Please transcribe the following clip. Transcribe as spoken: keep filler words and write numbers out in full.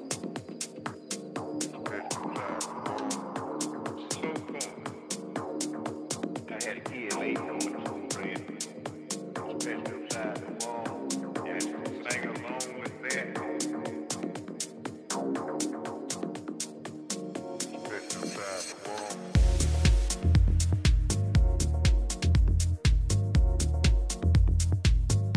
(no speech)